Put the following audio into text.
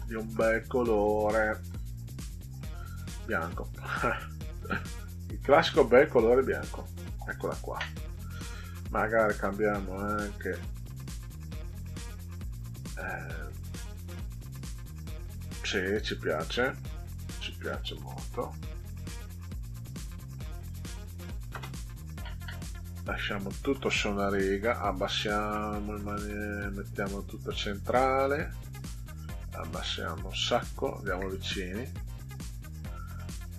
di un bel colore bianco. Il classico bel colore bianco, eccola qua. Magari cambiamo anche sì, ci piace molto. Lasciamo tutto su una riga, abbassiamo in maniera, mettiamo tutto centrale, abbassiamo un sacco, andiamo vicini,